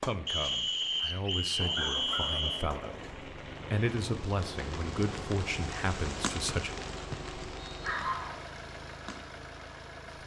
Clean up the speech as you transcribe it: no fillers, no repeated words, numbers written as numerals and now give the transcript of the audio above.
Come, I always said you were a fine fellow, and it is a blessing when good fortune happens to such a